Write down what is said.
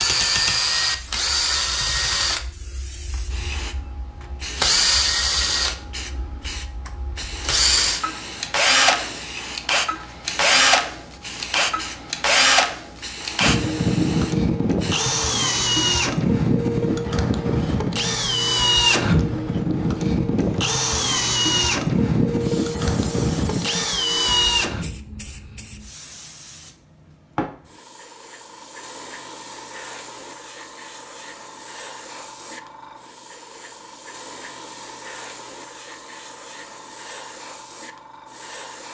(no speech)